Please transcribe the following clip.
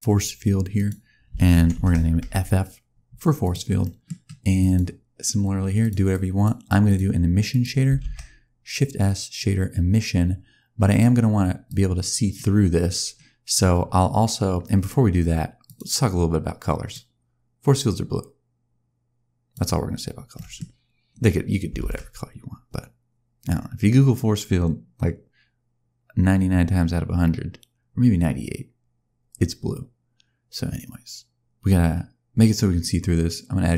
force field here, and we're going to name it FF for force field. And similarly here, do whatever you want. I'm going to do an emission shader, Shift S, shader emission, but I am going to want to be able to see through this. So I'll also, and before we do that, let's talk a little bit about colors. Force fields are blue. That's all we're going to say about colors. You could do whatever color you want, but I don't know. If you Google force field, like 99 times out of 100, or maybe 98, it's blue. So anyways, we got to make it so we can see through this. I'm going to add